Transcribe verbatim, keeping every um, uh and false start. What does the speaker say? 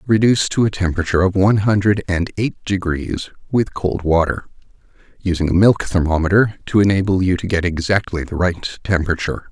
Reduce to a temperature of one hundred eight degrees with cold water, using a milk thermometer to enable you to get exactly the right temperature.